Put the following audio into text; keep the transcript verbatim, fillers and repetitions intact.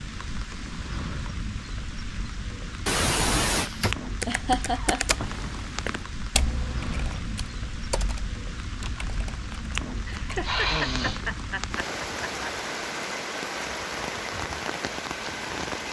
(no speech)